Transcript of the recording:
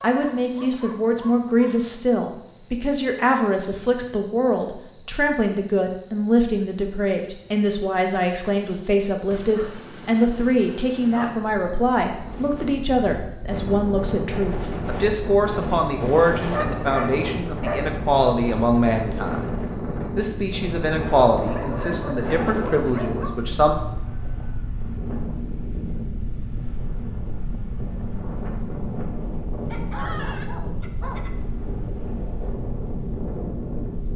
I would make use of words more grievous still, because your avarice afflicts the world, trampling the good and lifting the depraved." In this wise I exclaimed with face uplifted, and the three, taking that for my reply, looked at each other as one looks at truth. A discourse upon the origin and the foundation of the inequality among mankind. This species of inequality consists in the different privileges which some